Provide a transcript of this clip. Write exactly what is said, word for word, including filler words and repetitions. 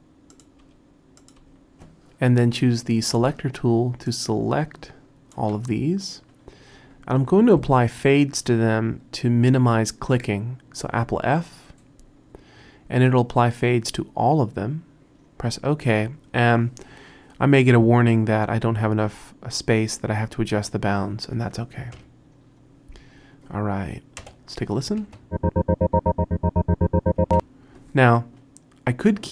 And then choose the selector tool to select all of these. I'm going to apply fades to them to minimize clicking. So Apple F, and it'll apply fades to all of them. Press OK, and I may get a warning that I don't have enough space, that I have to adjust the bounds, and that's okay. All right, let's take a listen. Now, I could